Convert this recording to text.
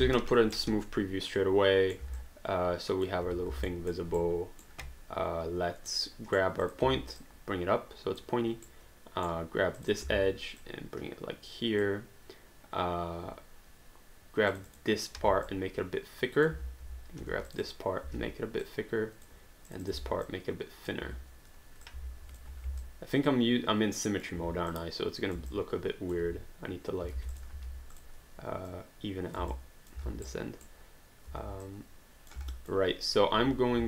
We're going to put it in smooth preview straight away. So we have our little thing visible. Let's grab our point, bring it up so it's pointy. Grab this edge and bring it like here. Grab this part and make it a bit thicker. And grab this part and make it a bit thicker. And this part, make it a bit thinner. I think I'm in symmetry mode, aren't I? So it's gonna look a bit weird. I need to like even it out on this end. Right, so I'm going